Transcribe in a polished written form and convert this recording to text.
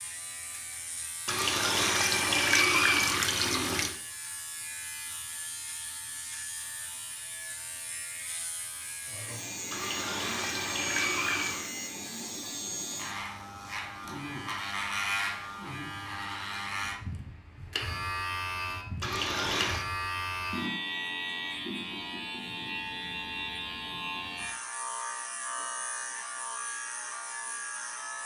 (no speech)